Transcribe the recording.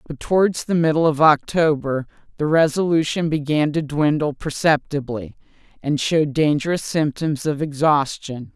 But towards the middle of October, the resolution began to dwindle perceptibly and showed dangerous symptoms of exhaustion.